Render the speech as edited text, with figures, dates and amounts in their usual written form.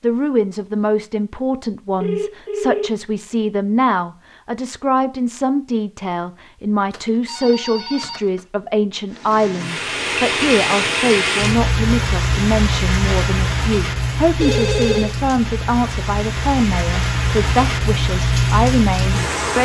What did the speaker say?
The ruins of the most important ones, such as we see them now, are described in some detail in my 2 social histories of ancient Ireland, but here our space will not permit us to mention more than a few. Hoping to receive an affirmative answer by return mail, with best wishes, I remain